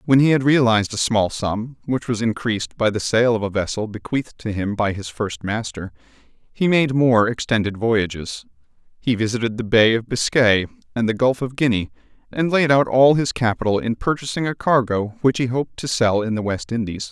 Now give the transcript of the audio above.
When he had realized a small sum, which was increased by the sale of a vessel bequeathed to him by his first master, he made more extended voyages. He visited the Bay of Biscay and the Gulf of Guinea, and laid out all his capital in purchasing a cargo which he hoped to sell in the West Indies.